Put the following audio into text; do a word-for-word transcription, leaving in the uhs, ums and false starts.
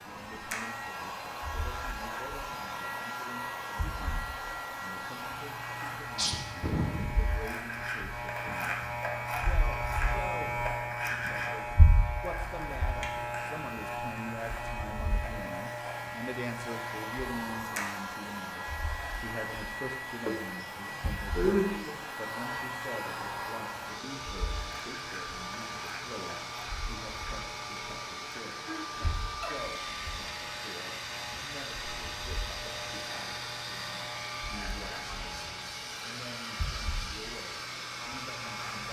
The dancer for really means and to the music. She had an first beginning, but once she saw that it was the deeper, deeper, and deeper flow, she had touched the touch of spirit. So, spirit, never to the spirit of the eye. And then, you away.